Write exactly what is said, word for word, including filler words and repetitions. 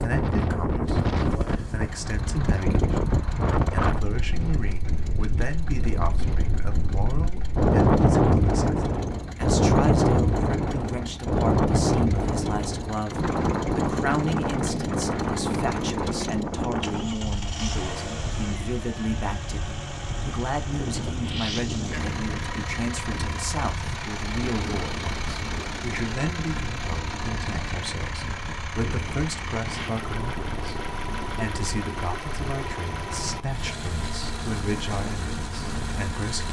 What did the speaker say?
and then becomes an extensive navigation, and a flourishing marine would then be the offspring of moral and physical necessity. As Trysdale grimly wrenched apart the seam of his last glove, the crowning instance of his fatuous and tardily worn egoism came vividly back to him. The glad news came to my regiment that we were to be transferred to the south, where the real war was. We should then be compelled to content ourselves with the first press of our commodities, and to see the profits of our trade snatched from us to enrich our enemies and persecute